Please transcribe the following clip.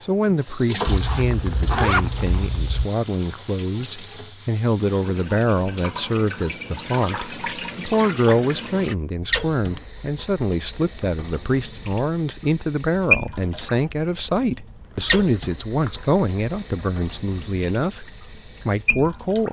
So when the priest was handed the tiny thing in swaddling clothes and held it over the barrel that served as the font, the poor girl was frightened and squirmed, and suddenly slipped out of the priest's arms into the barrel and sank out of sight. As soon as it's once going, it ought to burn smoothly enough, like poor coal.